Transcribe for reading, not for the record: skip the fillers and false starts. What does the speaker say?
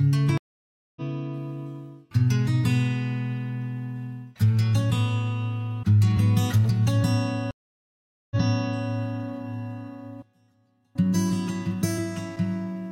(no speech)